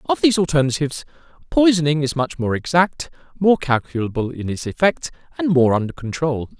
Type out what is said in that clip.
Of these alternatives, poisoning is much more exact, more calculable in its effect, and more under control.